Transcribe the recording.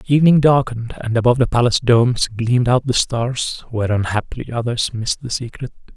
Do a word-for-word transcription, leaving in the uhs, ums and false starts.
Evening darkened, and above the palace domes gleamed out the stars, where unhappily others missed the secret.